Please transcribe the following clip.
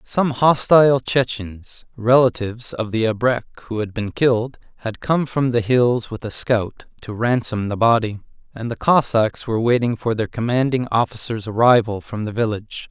Some hostile Chechens, relatives of the Abrek who had been killed, had come from the hills with a scout to ransom the body, and the Cossacks were waiting for their commanding officer's arrival from the village.